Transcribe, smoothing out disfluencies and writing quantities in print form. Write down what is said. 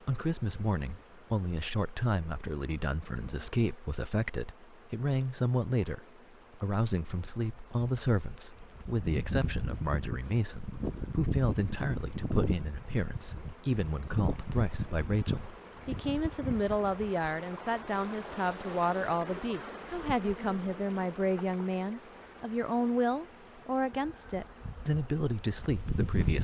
On Christmas morning, only a short time after Lady Dunfern's escape was effected, it rang somewhat later, arousing from sleep all the servants, with the exception of Margery Mason, who failed entirely to put in an appearance, even when called thrice by Rachel. He came into the middle of the yard, and set down his tub to water all the beasts. "How have you come hither, my brave young man? Of your own will, or against it?" His inability to sleep the previous